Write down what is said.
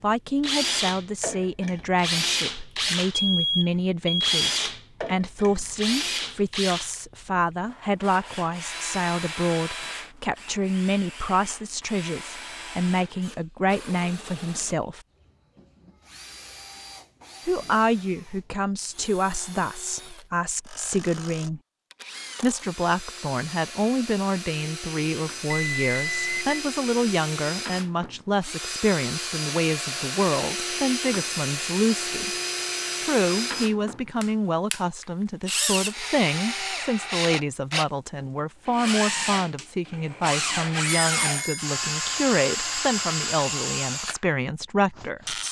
Viking had sailed the sea in a dragon ship, meeting with many adventures, and Thorstein, Frithjof's father, had likewise sailed abroad, capturing many priceless treasures and making a great name for himself. "Who are you who comes to us thus?" asked Sigurd Ring. Mr. Blackthorn had only been ordained 3 or 4 years, and was a little younger and much less experienced in the ways of the world than Sigismund Zaluski. True, he was becoming well accustomed to this sort of thing, since the ladies of Muddleton were far more fond of seeking advice from the young and good-looking curate than from the elderly and experienced rector.